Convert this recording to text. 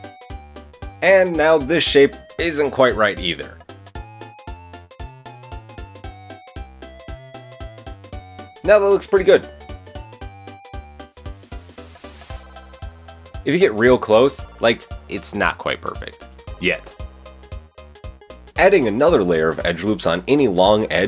And now this shape isn't quite right either. Now that looks pretty good. If you get real close, like, it's not quite perfect. Yet. Adding another layer of edge loops on any long edge